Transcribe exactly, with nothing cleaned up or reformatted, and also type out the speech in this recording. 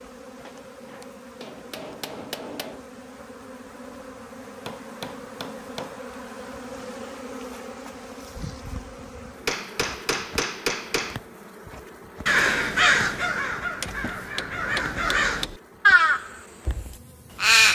(no speech)